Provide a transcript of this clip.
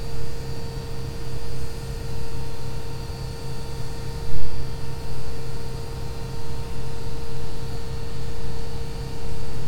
(no speech)